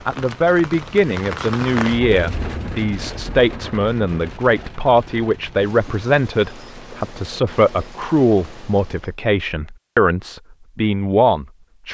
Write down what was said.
At the very beginning of the new year, these statesmen and the great party which they represented had to suffer a cruel mortification. Appearance being one.